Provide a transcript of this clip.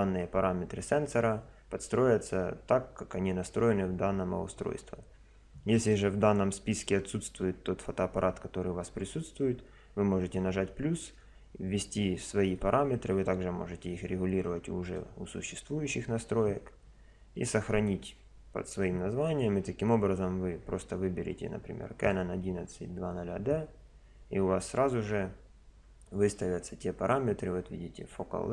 Данные параметры сенсора подстроятся так, как они настроены в данном устройстве. Если же в данном списке отсутствует тот фотоаппарат, который у вас присутствует, вы можете нажать плюс, ввести свои параметры, вы также можете их регулировать уже у существующих настроек и сохранить под своим названием. И таким образом вы просто выберете, например, Canon 1120D, и у вас сразу же выставятся те параметры, вот видите, Focal